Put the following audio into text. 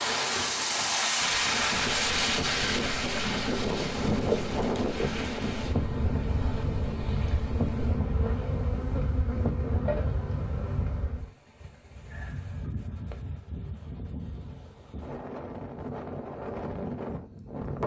(no speech)